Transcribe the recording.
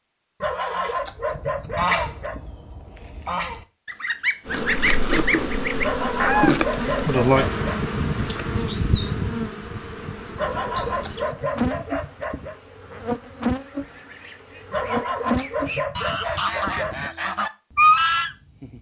What a light.